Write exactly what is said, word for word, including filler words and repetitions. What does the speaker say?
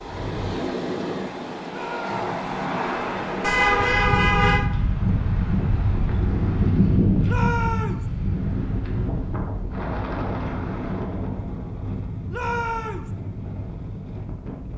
(no speech)